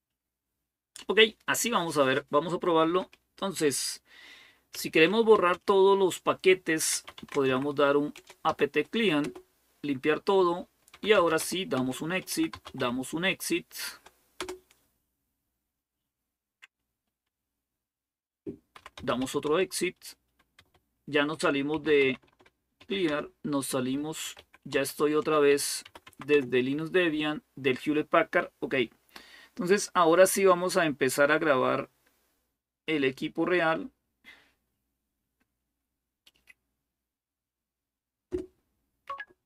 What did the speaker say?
Ok, así vamos a ver, vamos a probarlo. Entonces, si queremos borrar todos los paquetes, podríamos dar un apt clean, limpiar todo, y ahora sí damos un exit, damos otro exit, ya nos salimos de clear, ya estoy otra vez desde Linux Debian del Hewlett Packard. Ok, entonces ahora sí vamos a empezar a grabar el equipo real.